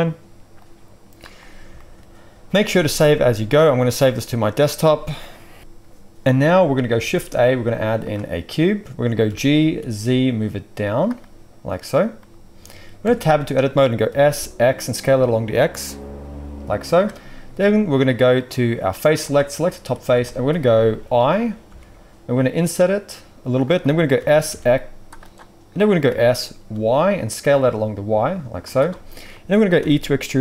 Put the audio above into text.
Make sure to save as you go. I'm going to save this to my desktop. And now we're going to go Shift A, we're going to add in a cube. We're going to go G, Z, move it down, like so. We're going to tab into edit mode and go S, X, and scale it along the X, like so. Then we're going to go to our face select the top face, and we're going to go I, and we're going to inset it a little bit, and then we're going to go S, X, and then we're going to go S, Y, and scale that along the Y, like so. And then we're going to go E to extrude.